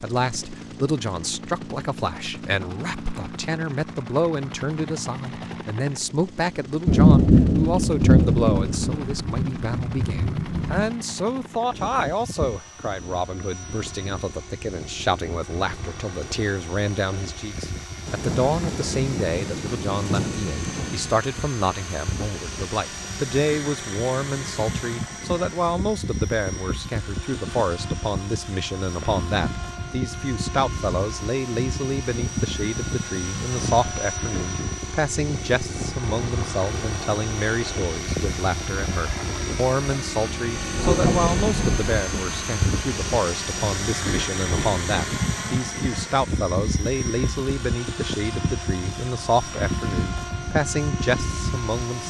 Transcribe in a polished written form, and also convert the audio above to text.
At last, Little John struck like a flash, and rap! Tanner met the blow and turned it aside, and then smote back at Little John, who also turned the blow, and so this mighty battle began. "And so thought I also," cried Robin Hood, bursting out of the thicket and shouting with laughter till the tears ran down his cheeks. At the dawn of the same day that Little John left the inn, he started from Nottingham homeward for Blyth. The day was warm and sultry, so that while most of the band were scattered through the forest upon this mission and upon that, these few stout fellows lay lazily beneath the shade of the tree in the soft afternoon, passing jests among themselves and telling merry stories with laughter and mirth. Warm and sultry, so that while most of the band were scattered through the forest upon this mission and upon that, these few stout fellows lay lazily beneath the shade of the tree in the soft afternoon, passing jests among themselves